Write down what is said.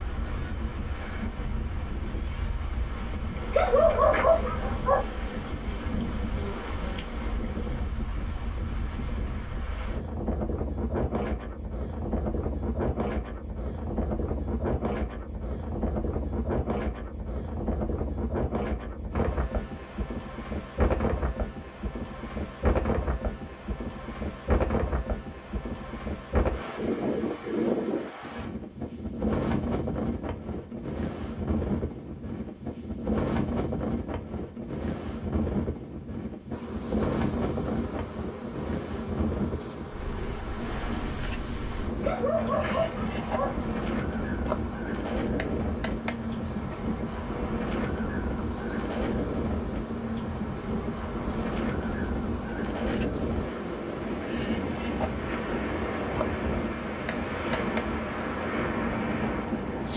(no speech)